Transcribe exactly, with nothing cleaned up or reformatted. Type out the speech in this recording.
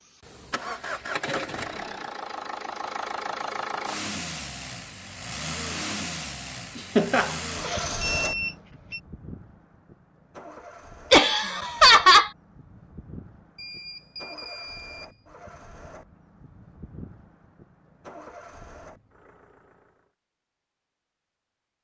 (no speech)